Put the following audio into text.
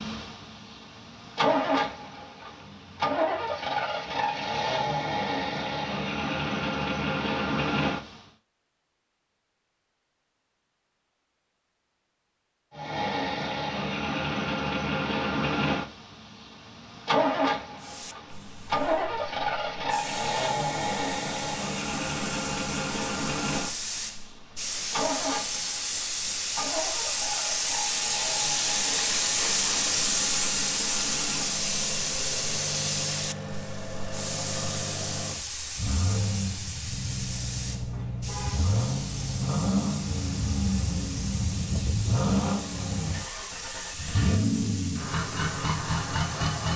(no speech)